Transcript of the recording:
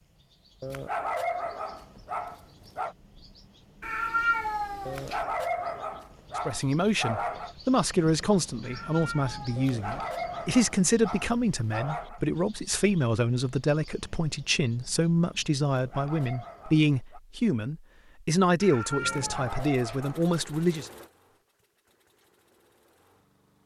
Expressing emotion. The muscular is constantly and automatically using it. It is considered becoming to men, but it robs its female owners of the delicate pointed chin so much desired by women. Being human is an ideal to which this type adheres with an almost religious...